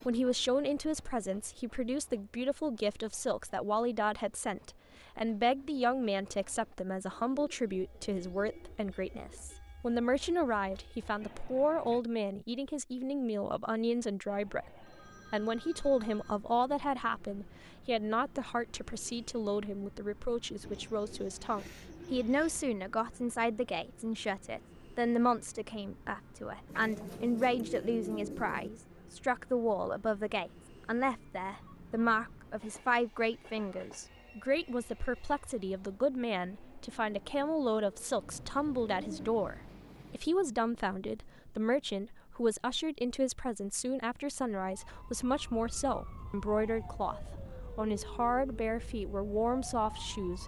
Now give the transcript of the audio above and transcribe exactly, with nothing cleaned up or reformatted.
When he was shown into his presence, he produced the beautiful gift of silks that Wali Dad had sent, and begged the young man to accept them as a humble tribute to his worth and greatness. When the merchant arrived, he found the poor old man eating his evening meal of onions and dry bread. And when he told him of all that had happened, he had not the heart to proceed to load him with the reproaches which rose to his tongue. He had no sooner got inside the gate and shut it, than the monster came up to it, and, enraged at losing his prize, struck the wall above the gate, and left there the mark of his five great fingers. Great was the perplexity of the good man to find a camel-load of silks tumbled at his door. If he was dumbfounded, the merchant, who was ushered into his presence soon after sunrise, was much more so. Embroidered cloth. On his hard, bare feet were warm, soft shoes,